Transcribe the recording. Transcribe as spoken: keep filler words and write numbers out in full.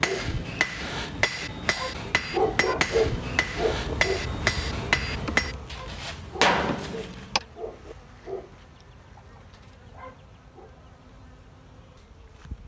(no speech)